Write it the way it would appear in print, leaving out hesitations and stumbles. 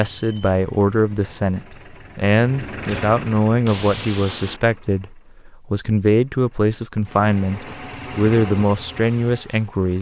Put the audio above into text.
arrested by order of the Senate, and, without knowing of what he was suspected, was conveyed to a place of confinement, whither the most strenuous enquiries